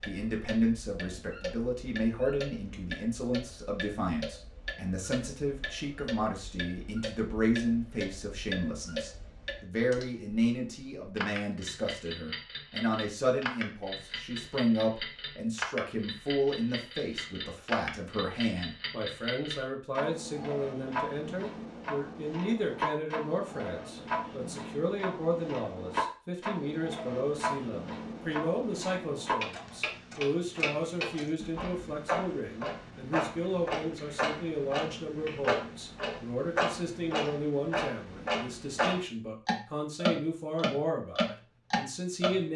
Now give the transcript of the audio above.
The independence of respectability may harden into the insolence of defiance, and the sensitive cheek of modesty into the brazen face of shamelessness. The very inanity of the man disgusted her, and on a sudden impulse she sprang up and struck him full in the face with the flat of her hand. "My friends," I replied, signaling them to enter, "we're in neither Canada nor France, but securely aboard the Nautilus, 50 meters below sea level. Primo, the cyclostomes, whose straws are fused into a flexible ring, and whose gill openings are simply a large number of holes. In order consisting of only one family, this distinction, but Conseil knew far more about it, and since he and